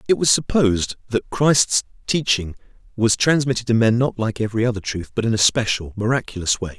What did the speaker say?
It was supposed that Christ's teaching was transmitted to men not like every other truth, but in a special, miraculous way.